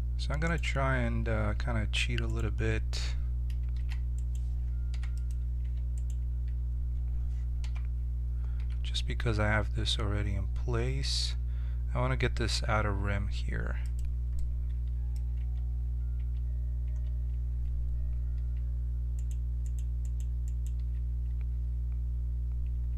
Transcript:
So I'm going to try and kind of cheat a little bit. Just because I have this already in place. I want to get this outer rim here.